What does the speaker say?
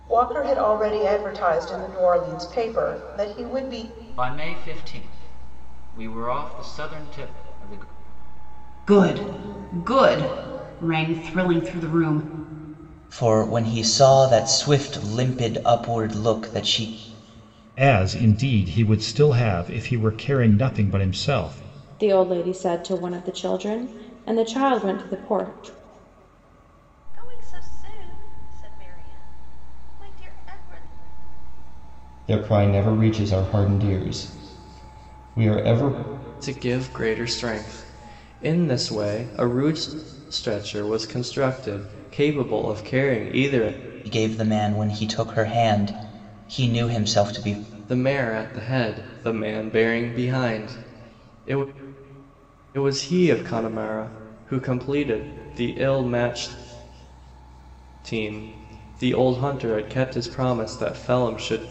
Walker had already advertised in the New Orleans paper that he would be... By May 15th, we were off the southern tip of the... Good, rang thrilling through the room. For when he saw that swift, limpid, upward look that she... As, indeed, he would still have if he were caring nothing but himself, the old lady said to one of the children, and the child went to the porch. Going so soon, said Marianne. My dear Edward. Their cry never reaches our hardened ears. We are ever to give greater strength. In this way, a rude stretcher was constructed, capable of carrying either. He gave the man when he took her hand. He knew himself to be the mare at the head, the man bearing behind. It was he of Connemara who completed the ill-matched team. The old hunter had kept his promise that Phelim should